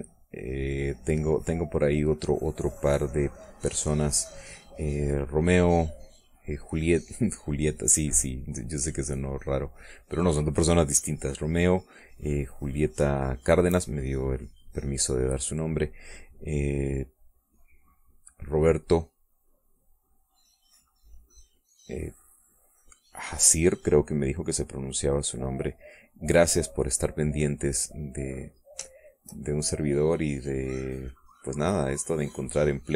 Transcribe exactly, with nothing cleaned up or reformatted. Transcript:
Eh, tengo, tengo por ahí otro, otro par de personas. Eh, Romeo, eh, Julieta, Julieta, sí, sí, yo sé que sonó raro, pero no, son dos personas distintas. Romeo, eh, Julieta Cárdenas, me dio el permiso de dar su nombre. Eh, Roberto eh, Hasir, creo que me dijo que se pronunciaba su nombre. Gracias por estar pendientes de, de un servidor y de, pues nada, esto de encontrar empleo.